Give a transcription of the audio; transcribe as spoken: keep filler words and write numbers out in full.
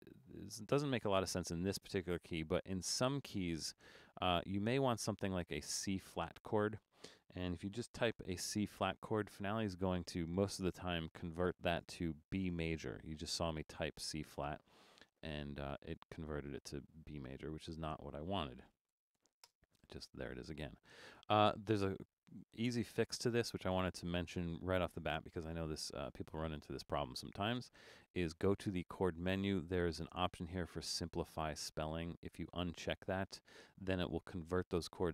it doesn't make a lot of sense in this particular key, but in some keys, uh, you may want something like a C flat chord. And if you just type a C flat chord, Finale is going to, most of the time, convert that to B major. You just saw me type C flat, and uh, it converted it to B major, which is not what I wanted. Just there it is again. Uh, there's a easy fix to this, which I wanted to mention right off the bat because I know this uh, people run into this problem sometimes, is go to the chord menu. There's an option here for simplify spelling. If you uncheck that, then it will convert those chords